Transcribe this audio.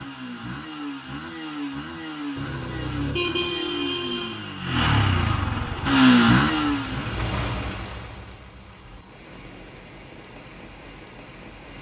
(no speech)